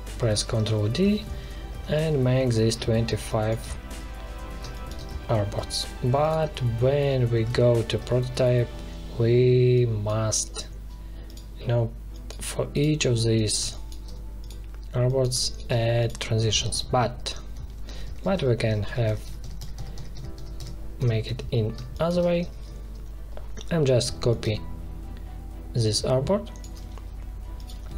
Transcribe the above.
press Ctrl D and make this 25 robots. But when we go to prototype, we must, for each of these robots add transitions, but we can make it in other way. I'm just copy this robot